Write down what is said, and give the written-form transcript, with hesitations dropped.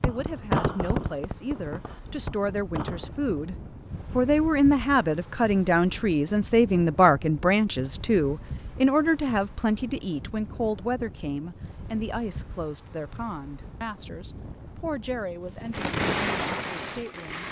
They would have had no place, either, to store their winter's food, for they were in the habit of cutting down trees and saving the bark and branches, too, in order to have plenty to eat when cold weather came and the ice closed their pond. Masters, poor Jerry was entering his new master's stateroom